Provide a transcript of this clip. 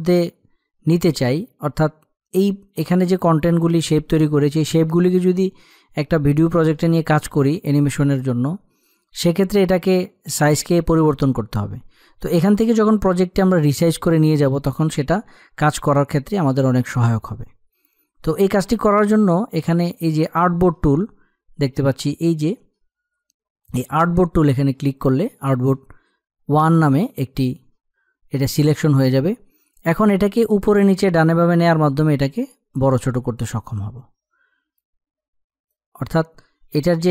নিতে চাই, অর্থাৎ এখানে যে কন্টেন্টগুলি শেপ তৈরি করেছি এই শেপগুলিকে যদি একটা ভিডিও প্রজেক্টে নিয়ে কাজ করি অ্যানিমেশনের জন্য, সেক্ষেত্রে এটাকে সাইজকে পরিবর্তন করতে হবে। তো এখান থেকে যখন প্রজেক্টে আমরা রিসাইজ করে নিয়ে যাব তখন সেটা কাজ করার ক্ষেত্রে আমাদের অনেক সহায়ক হবে। তো এই কাজটি করার জন্য এখানে এই যে আর্টবোর্ড টুল দেখতে পাচ্ছি, এই আর্টবোর্ড টুল এখানে ক্লিক করলে আর্টবোর্ড 1 নামে এটা সিলেকশন হয়ে যাবে। এখন এটাকে উপরে নিচে ডানে বামে নেওয়ার মাধ্যমে এটাকে বড় ছোট করতে সক্ষম হব। অর্থাৎ এটার যে